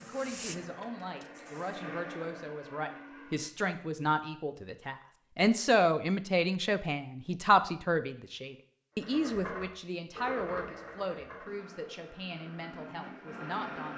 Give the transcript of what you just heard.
According to his own lights, the Russian virtuoso was right. His strength was not equal to the task. And so, imitating Chopin, he topsy-turvied the shading. The ease with which the entire work is floated proves that Chopin in mental health was not daunted.